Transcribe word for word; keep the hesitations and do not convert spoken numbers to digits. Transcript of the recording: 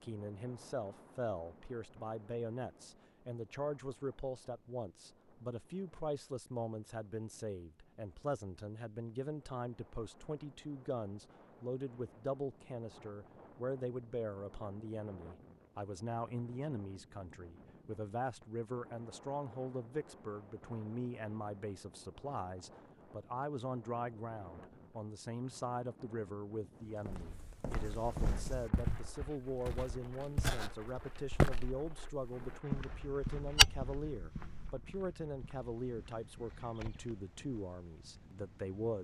Keenan himself fell, pierced by bayonets, and the charge was repulsed at once. But a few priceless moments had been saved, and Pleasanton had been given time to post twenty-two guns loaded with double canister where they would bear upon the enemy. I was now in the enemy's country, with a vast river and the stronghold of Vicksburg between me and my base of supplies, but I was on dry ground, on the same side of the river with the enemy. It is often said that the Civil War was in one sense a repetition of the old struggle between the Puritan and the Cavalier, but Puritan and Cavalier types were common to the two armies, that they was